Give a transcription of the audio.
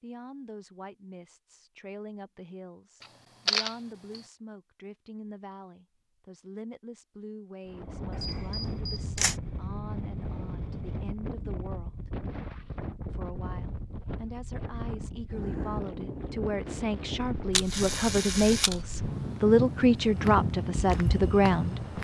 Beyond those white mists trailing up the hills, beyond the blue smoke drifting in the valley, those limitless blue waves must run under the sun on and on to the end of the world. For a while, and as her eyes eagerly followed it to where it sank sharply into a covert of maples, the little creature dropped of a sudden to the ground,